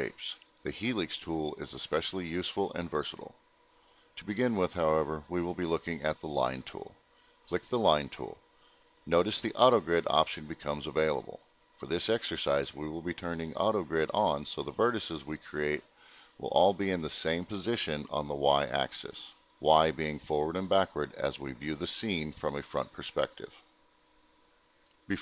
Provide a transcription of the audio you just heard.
shapes. The Helix tool is especially useful and versatile. To begin with, however, we will be looking at the Line tool. Click the Line tool. Notice the AutoGrid option becomes available. For this exercise, we will be turning AutoGrid on so the vertices we create will all be in the same position on the Y-axis, Y being forward and backward as we view the scene from a front perspective.